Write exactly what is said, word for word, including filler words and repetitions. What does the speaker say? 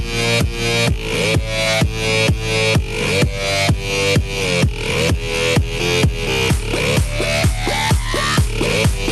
(no speech)